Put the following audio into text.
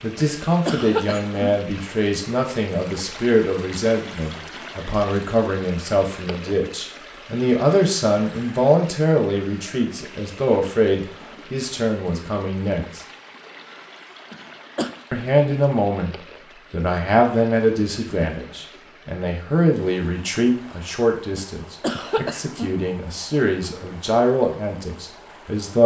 The discomfited young man betrays nothing of the spirit of resentment upon recovering himself from the ditch, and the other son involuntarily retreats as though afraid his turn was coming next. Her hand in a moment that I have them at a disadvantage, and they hurriedly retreat a short distance, executing a series of gyral antics as though